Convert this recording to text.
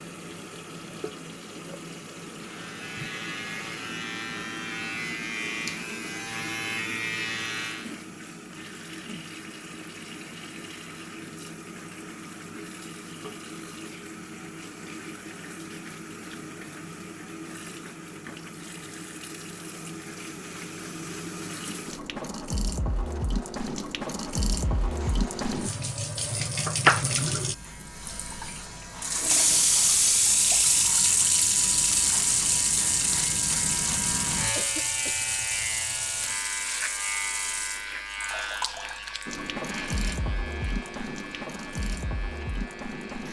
(no speech)